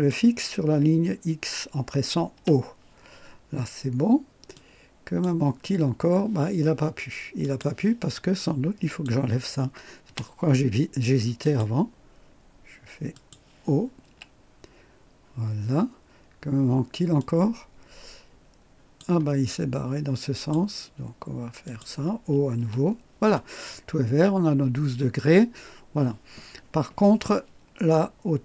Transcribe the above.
Je fixe sur la ligne X en pressant O. Là, c'est bon. Que me manque-t-il encore? Il n'a pas pu. Il n'a pas pu parce que sans doute, il faut que j'enlève ça. C'est pourquoi j'hésitais avant. Je fais O. Voilà. Que me manque-t-il encore? Il s'est barré dans ce sens. Donc, on va faire ça. O à nouveau. Voilà. Tout est vert. On a nos 12 degrés. Voilà. Par contre, là,